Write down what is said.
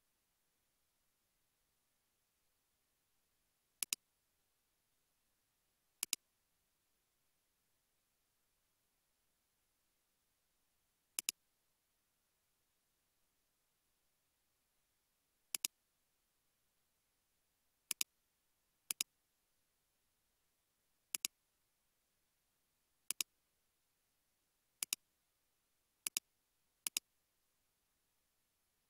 (no speech)